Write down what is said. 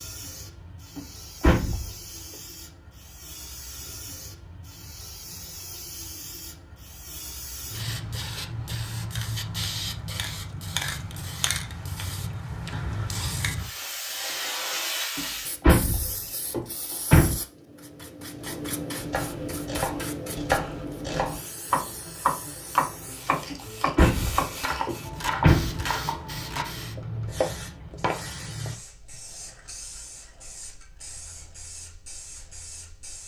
(no speech)